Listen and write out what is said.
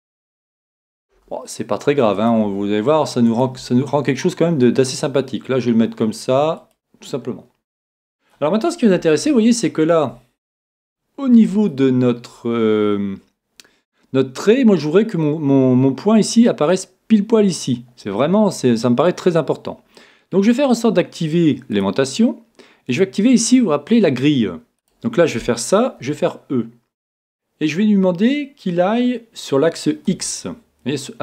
Bon, c'est pas très grave, hein, vous allez voir, ça nous rend quelque chose quand même d'assez sympathique. Là, je vais le mettre comme ça, tout simplement. Alors maintenant, ce qui nous intéresse, vous voyez, c'est que là, au niveau de notre trait, moi je voudrais que mon point ici apparaisse pile poil ici. Ça me paraît très important. Donc je vais faire en sorte d'activer l'aimantation, et je vais activer ici, vous vous rappelez, la grille. Donc là, je vais faire ça, je vais faire E. Et je vais lui demander qu'il aille sur l'axe X.